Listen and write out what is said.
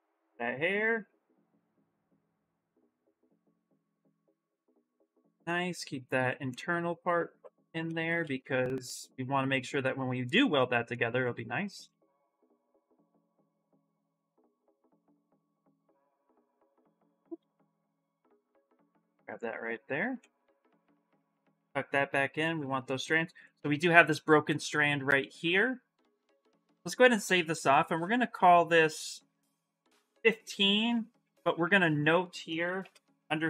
That hair. Nice. Keep that internal part in there because we want to make sure that when we do weld that together, it'll be nice. Grab that right there. Tuck that back in. We want those strands. So we do have this broken strand right here. Let's go ahead and save this off, and we're going to call this 15, but we're going to note here under